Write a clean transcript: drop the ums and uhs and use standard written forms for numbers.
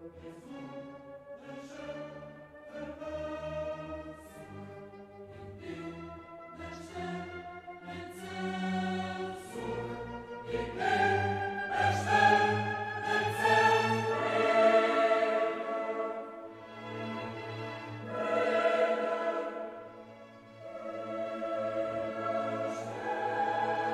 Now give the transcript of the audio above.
(no speech)